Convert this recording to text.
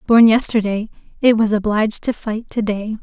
Born yesterday, it was obliged to fight today.